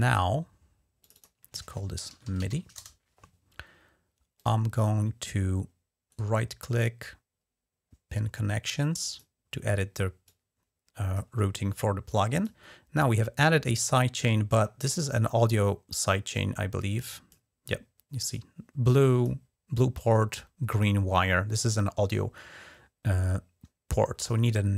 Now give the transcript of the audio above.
Now, let's call this MIDI. I'm going to right click, pin connections to edit the routing for the plugin. Now we have added a sidechain, but this is an audio sidechain, I believe. Yep, you see blue port, green wire. This is an audio port, so we need an